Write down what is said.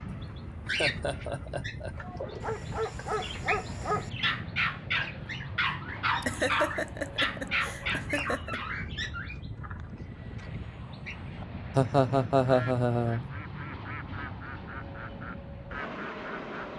(no speech)